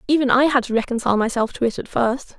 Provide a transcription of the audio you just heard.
Even I had to reconcile myself to it at first.